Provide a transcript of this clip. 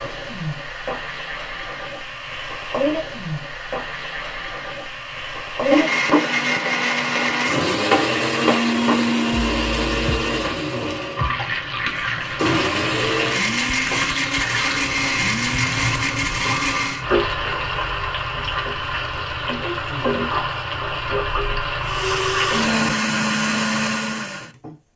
(no speech)